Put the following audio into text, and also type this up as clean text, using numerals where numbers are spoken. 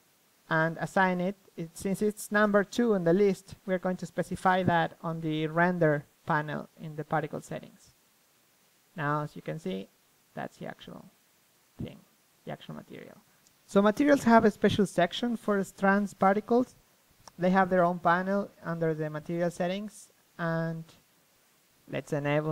and assign it. Since it's number 2 on the list, we're going to specify that on the render panel in the particle settings. Now, as you can see, that's the actual thing, the actual material. So materials have a special section for strands particles. They have their own panel under the material settings, and let's enable